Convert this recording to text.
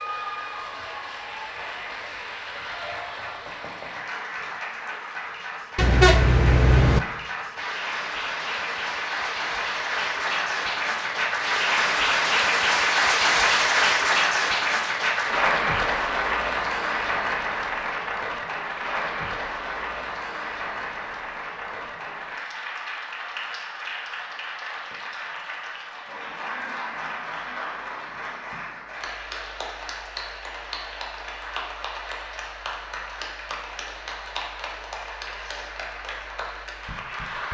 (no speech)